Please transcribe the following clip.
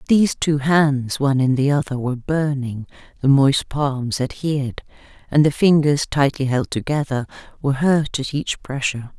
These two hands, one in the other, were burning, the moist palms adhered, and the fingers, tightly held together, were hurt at each pressure.